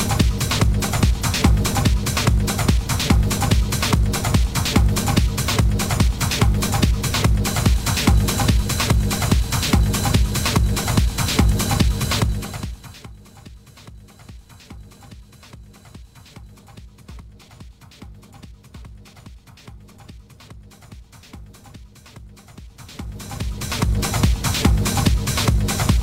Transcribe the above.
(no speech)